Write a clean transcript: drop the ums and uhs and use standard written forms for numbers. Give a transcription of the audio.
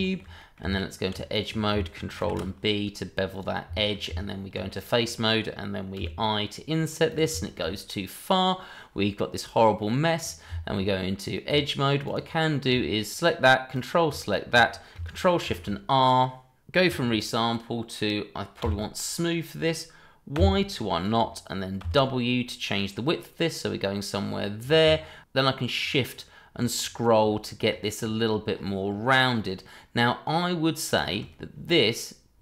cube, and then let's go into edge mode, Control and B to bevel that edge, and then we go into face mode, and then we I to inset this, and it goes too far. We've got this horrible mess, and we go into edge mode. What I can do is select that, Control select that, Control Shift and R, go from resample to, I probably want smooth for this, Y to R not, and then W to change the width of this, so we're going somewhere there. Then I can shift and scroll to get this a little bit more rounded. Now I would say that this